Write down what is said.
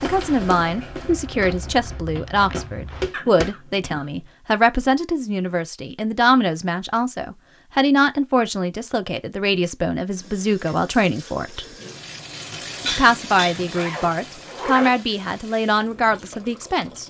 A cousin of mine, who secured his chest blue at Oxford, would, they tell me, have represented his university in the dominoes match also, had he not unfortunately dislocated the radius bone of his bazooka while training for it. To pacify the aggrieved Bart, Comrade B had to lay it on regardless of the expense,